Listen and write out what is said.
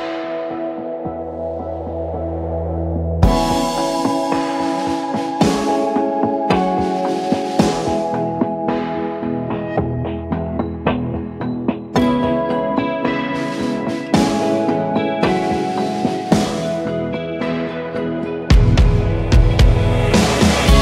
(no speech)